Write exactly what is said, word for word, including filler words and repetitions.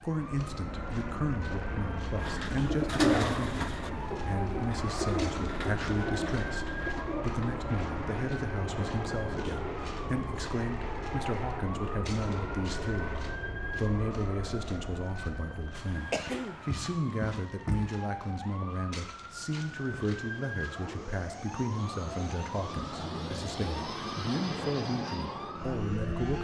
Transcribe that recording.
For an instant, the Colonel looked nonplussed and just about confused, and Missus Sellers looked actually distressed. But the next moment, the head of the house was himself again, and exclaimed Mister Hawkins would have none but these three. Though neighborly assistance was offered by old friends, he soon gathered that Major Lackland's memoranda seemed to refer to letters which had passed between himself and Judge Hawkins, as sustained, and in full of nutriment, all in medical